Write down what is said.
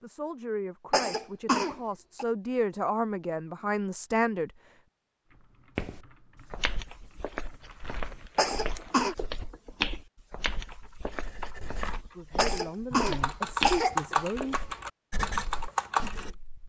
The soldiery of Christ, which at the cost so dear to arm again behind the standard. Was heard along the lane, a ceaseless rolling.